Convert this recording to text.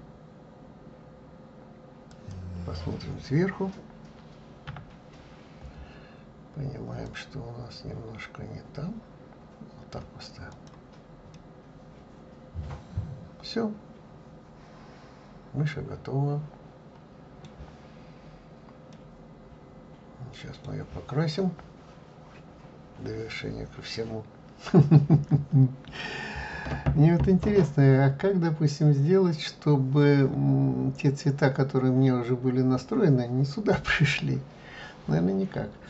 Посмотрим сверху. Понимаем, что у нас немножко не там. Вот так поставим. Все. Мыша готова. Сейчас мы ее покрасим. Довершение ко всему. Мне вот интересно, а как, допустим, сделать, чтобы те цвета, которые мне уже были настроены, не сюда пришли? Наверное, никак.